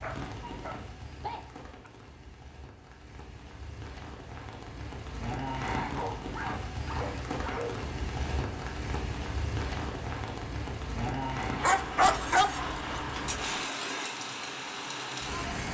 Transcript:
(no speech)